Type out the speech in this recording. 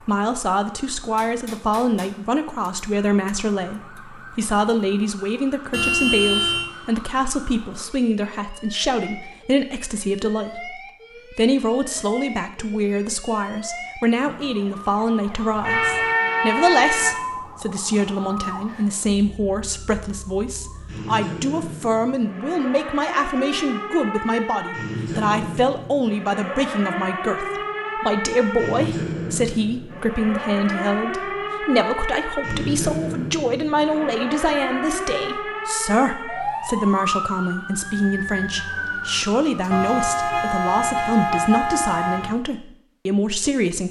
Myles saw the 2 squires of the fallen knight run across to where their master lay. He saw the ladies waving their kerchiefs and veils, and the castle people swinging their hats and shouting in an ecstasy of delight. Then he rode slowly back to where the squires were now aiding the fallen knight to rise. "Nevertheless," said the Sieur de la Montaigne in the same hoarse, breathless voice, "I do affirm and will make my affirmation good with my body, that I fell only by the breaking of my girth. My dear boy," said he, gripping the hand he held, "never could I hope to be so overjoyed in mine old age as I am this day." "Sir," said the Marshal calmly, and speaking in French, "surely thou knowest that the loss of helmet does not decide an encounter. A more serious encounter